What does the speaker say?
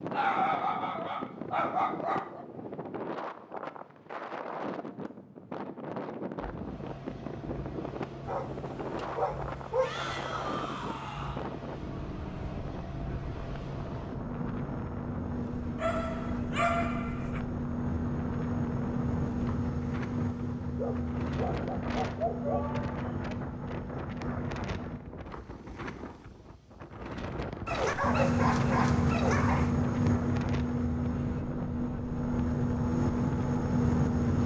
(no speech)